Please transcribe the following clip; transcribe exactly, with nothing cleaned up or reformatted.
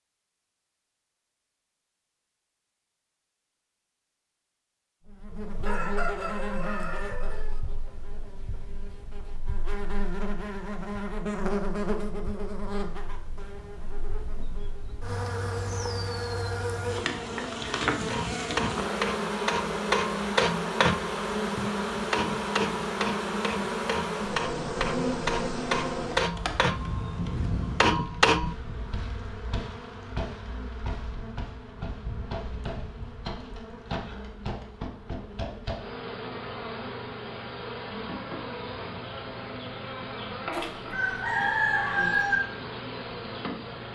(no speech)